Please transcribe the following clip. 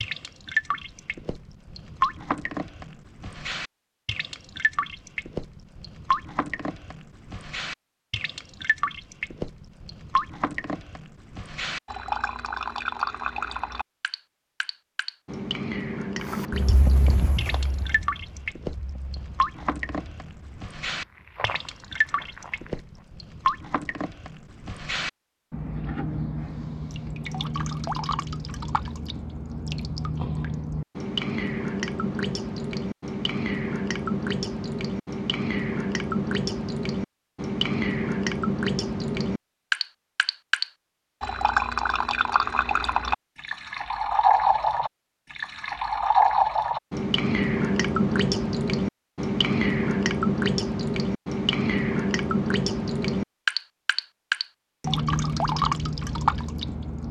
(no speech)